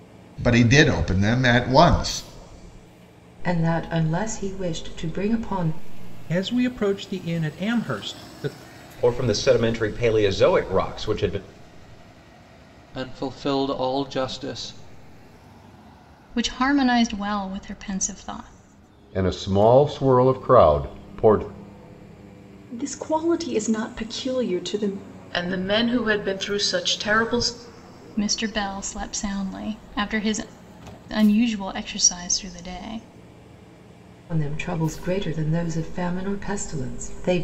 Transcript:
But he did open them at once. And that unless he wished to bring upon... As we approached the inn at Amherst... Or from the sedimentary Paleozoic rocks which had been... And fulfilled all justice. Which harmonized well with her pensive thought. And a small swirl of crowd poured... This quality is not peculiar to them. And the men who had been through such terrible... Mr. Bell slept soundly after his unusual exercise through the day. On them troubles greater than those of famine or pestilence. They